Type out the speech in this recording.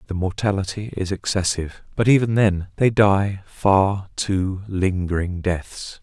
the mortality is excessive, but even then they die far too lingering deaths.